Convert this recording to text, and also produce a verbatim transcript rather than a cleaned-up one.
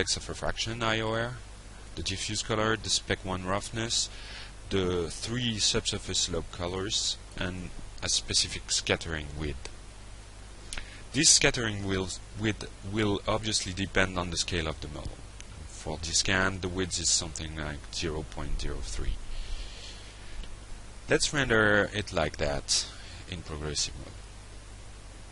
of refraction I O R, the diffuse color, the spec one roughness, the three subsurface slope colors, and a specific scattering width. This scattering width will obviously depend on the scale of the model. For this scan, the width is something like zero point zero three. Let's render it like that in progressive mode.